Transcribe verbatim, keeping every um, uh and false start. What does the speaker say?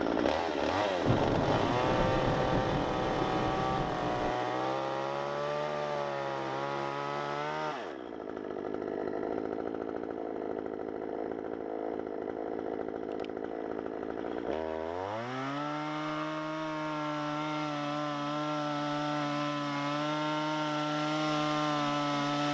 (no speech)